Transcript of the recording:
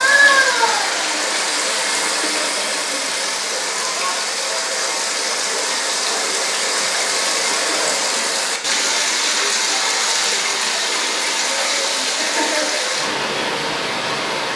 (no speech)